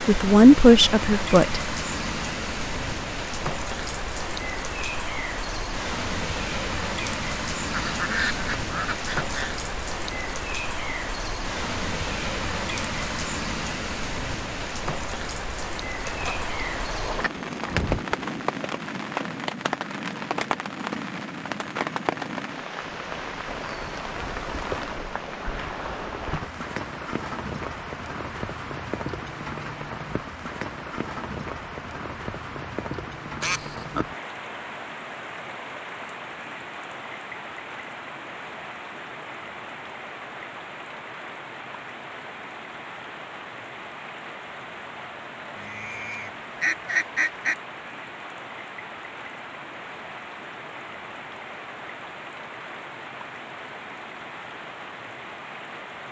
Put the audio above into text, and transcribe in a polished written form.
with one push of her foot.